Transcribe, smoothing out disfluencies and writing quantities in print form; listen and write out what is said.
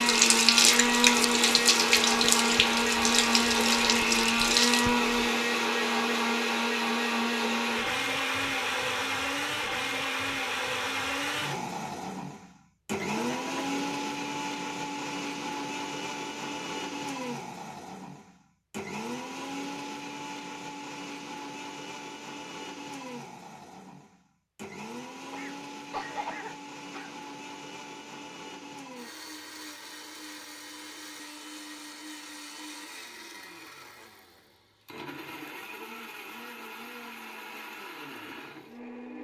(no speech)